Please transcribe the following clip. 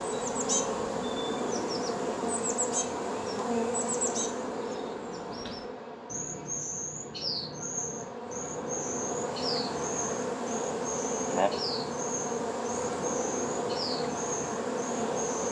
Nah,